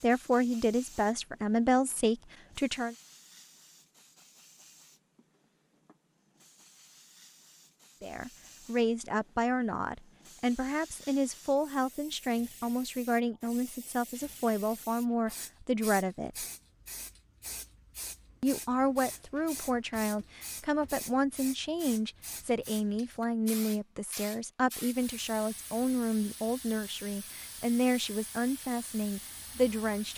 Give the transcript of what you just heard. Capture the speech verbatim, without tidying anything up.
Therefore, he did his best for Amabel's sake to turn bear, raised up by Arnaud, and perhaps in his full health and strength, almost regarding illness itself as a foible, far more the dread of it. "You are wet through, poor child. Come up at once and change," said Amy, flying nimbly up the stairs, up even to Charlotte's own room, the old nursery, and there she was unfastening the drenched